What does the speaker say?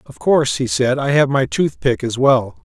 Of course, he said, I have my toothpick as well.